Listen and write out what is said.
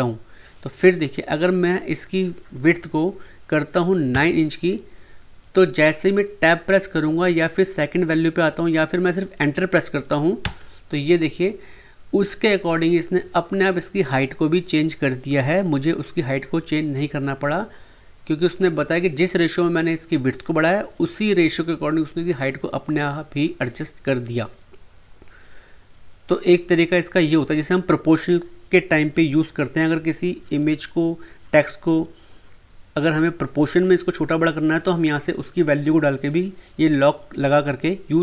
हूँ। तो फिर देखिए अगर मैं इसकी विड्थ को करता हूँ 9 इंच की, तो जैसे ही मैं टैब प्रेस करूँगा या फिर सेकंड वैल्यू पे आता हूँ या फिर मैं सिर्फ एंटर प्रेस करता हूँ, तो ये देखिए उसके अकॉर्डिंग इसने अपने आप इसकी हाइट को भी चेंज कर दिया है। मुझे उसकी हाइट को चेंज नहीं करना पड़ा, क्योंकि उसने बताया कि जिस रेशो में मैंने इसकी विड्थ को बढ़ाया उसी रेशो के अकॉर्डिंग उसने इसकी हाइट को अपने आप ही एडजस्ट कर दिया। तो एक तरीका इसका ये होता है जिसे हम प्रोपोर्शनल के टाइम पे यूज़ करते हैं। अगर किसी इमेज को, टेक्स्ट को अगर हमें प्रोपोर्शन में इसको छोटा बड़ा करना है तो हम यहाँ से उसकी वैल्यू को डाल के भी ये लॉक लगा करके यूज